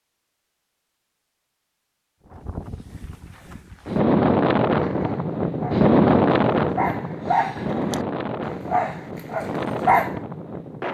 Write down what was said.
(no speech)